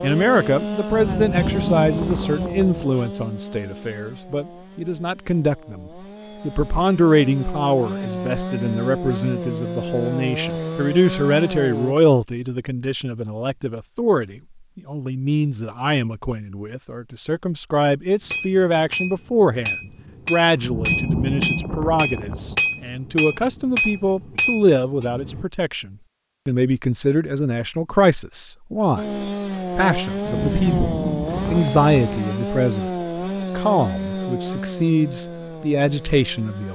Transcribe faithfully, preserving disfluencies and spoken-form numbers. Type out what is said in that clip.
In America, the president exercises a certain influence on state affairs, but he does not conduct them. The preponderating power is vested in the representatives of the whole nation. To reduce hereditary royalty to the condition of an elective authority, the only means that I am acquainted with are to circumscribe its sphere of action beforehand, gradually to diminish its prerogatives, and to accustom the people to live without its protection. It may be considered as a national crisis. Why? Passions of the people, anxiety of the president, calm which succeeds the agitation of the